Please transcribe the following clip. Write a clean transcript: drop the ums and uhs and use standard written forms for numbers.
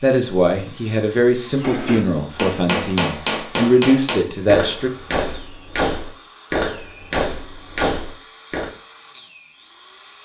That is why he had a very simple funeral for Fantine, and reduced it to that strict